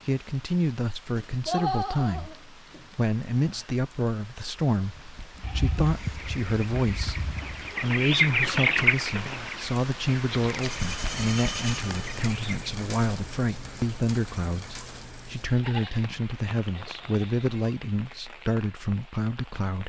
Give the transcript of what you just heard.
He had continued thus for a considerable time, when, amidst the uproar of the storm, she thought she heard a voice, and raising herself to listen, saw the chamber door open, and Annette enter with the countenance of a wild affright. The thunderclouds. She turned her attention to the heavens, where the vivid lightnings darted from cloud to cloud,